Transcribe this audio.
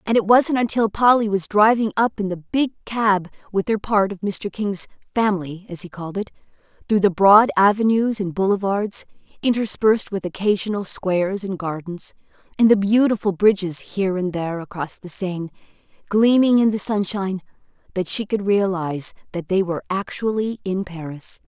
And it wasn't until Polly was driving up in the big cab with their part of Mr. King's family, as he called it, through the broad avenues and boulevards, interspersed with occasional squares and gardens, and the beautiful bridges here and there across the Seine, gleaming in the sunshine, that she could realize that they were actually in Paris.